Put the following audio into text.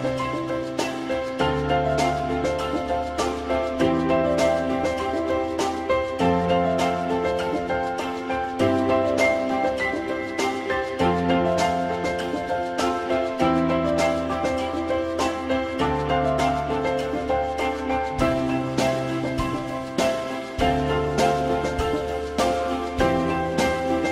(no speech)